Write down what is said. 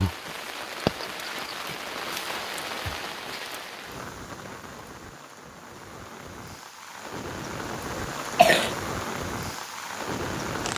(no speech)